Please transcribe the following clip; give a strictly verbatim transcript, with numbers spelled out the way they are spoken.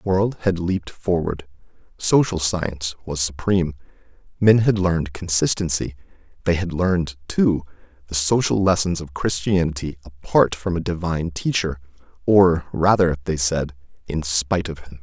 world had leaped forward. Social science was supreme. Men had learned consistency. They had learned, too, the social lessons of Christianity apart from a divine teacher, or rather, they said, in spite of him.